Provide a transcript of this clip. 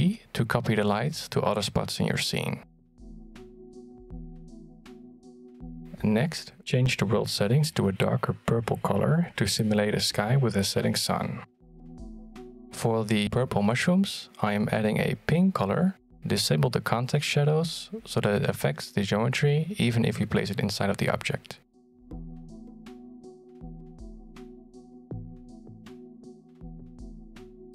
to copy the light to other spots in your scene. Next, change the world settings to a darker purple color to simulate a sky with a setting sun. For the purple mushrooms, I am adding a pink color. Disable the context shadows so that it affects the geometry even if you place it inside of the object.